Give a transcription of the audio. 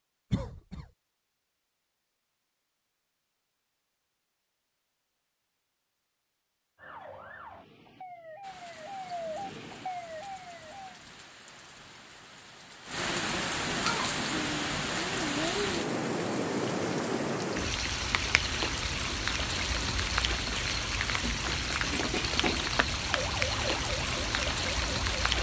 (no speech)